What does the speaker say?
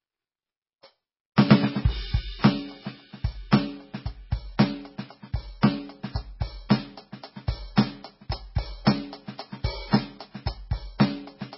(no speech)